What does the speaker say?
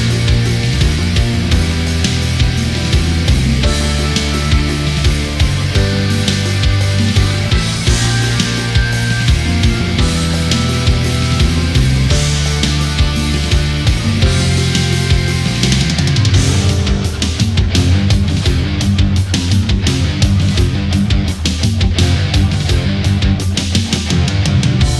(no speech)